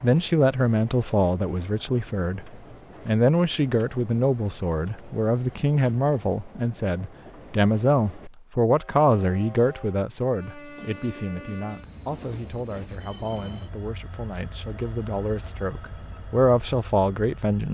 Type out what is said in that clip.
Then she let her mantle fall that was richly furred, and then was she girt with a noble sword, whereof the king had marvel, and said, Damosel, for what cause are ye girt with that sword? It beseemeth you not. Also he told Arthur how Balin, the worshipful knight, shall give the dolorous stroke, whereof shall fall great vengeance.